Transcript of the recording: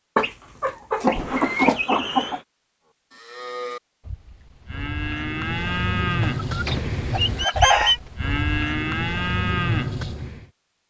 (no speech)